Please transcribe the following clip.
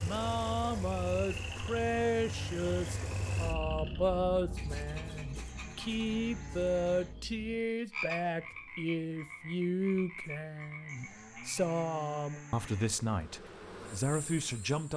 Mama's precious, Papa's man. Keep the tears back if you can. After this night, Zarathustra jumped